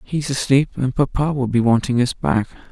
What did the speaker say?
He's asleep and Papa will be wanting us back.